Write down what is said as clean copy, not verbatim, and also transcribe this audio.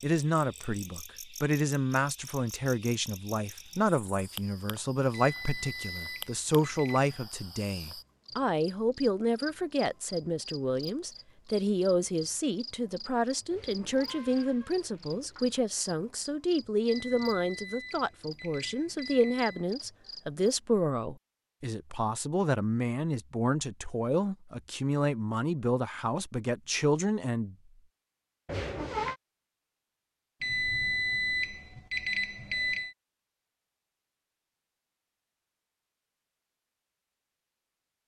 It is not a pretty book, but it is a masterful interrogation of life, not of life universal, but of life particular, the social life of today. I hope he'll never forget, said Mr. Williams, that he owes his seat to the Protestant and Church of England principles which have sunk so deeply into the minds of the thoughtful portions of the inhabitants of this borough. Is it possible that a man is born to toil, accumulate money, build a house, beget children, and...